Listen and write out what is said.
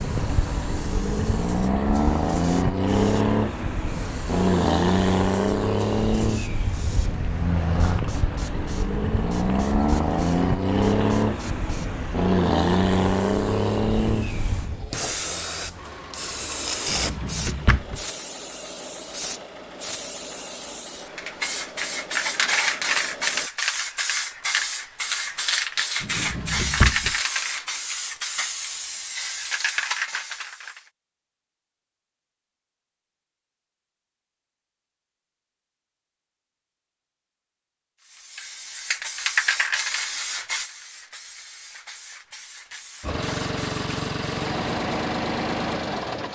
(no speech)